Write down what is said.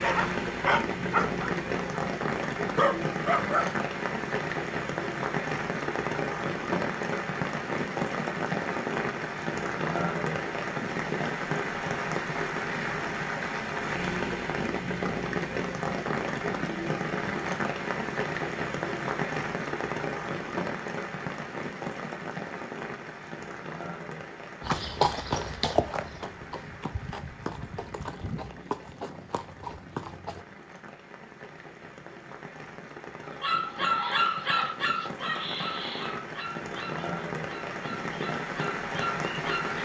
(no speech)